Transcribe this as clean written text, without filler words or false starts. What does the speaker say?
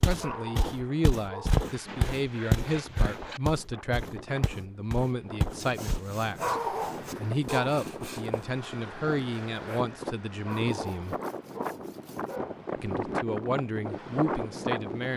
Presently, he realized that this behavior on his part must attract attention the moment the excitement relaxed, and he got up with the intention of hurrying at once to the gymnasium. To a wondering, whooping state of Marinette,